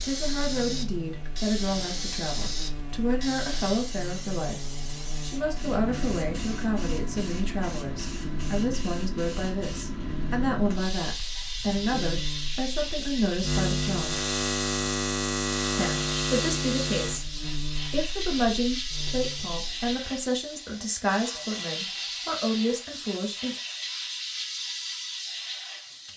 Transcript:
'Tis a hard road indeed that a girl has to travel, to win her a fellow farer for life. She must go out of her way to accommodate so many travellers, and this one is lured by this, and that one by that, and another by something unnoticed by the throng. Now, if this be the case, if the bedledging plate pomp and the processions of disguised footmen are odious and foolish